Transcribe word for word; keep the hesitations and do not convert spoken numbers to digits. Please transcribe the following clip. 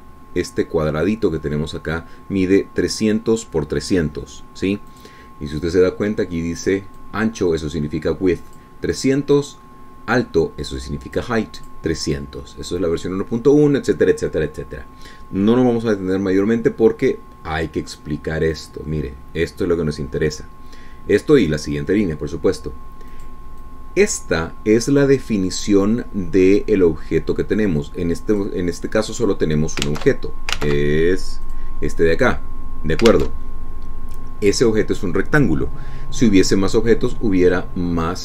este cuadradito que tenemos acá mide trescientos por trescientos, ¿sí? Y si usted se da cuenta, aquí dice ancho, eso significa width trescientos, alto, eso significa height trescientos. Eso es la versión uno punto uno, etcétera, etcétera, etcétera. No nos vamos a detener mayormente porque hay que explicar esto. Mire, esto es lo que nos interesa. Esto y la siguiente línea, por supuesto. Esta es la definición del objeto que tenemos. En este, en este caso solo tenemos un objeto. Es este de acá. ¿De acuerdo? Ese objeto es un rectángulo. Si hubiese más objetos, hubiera más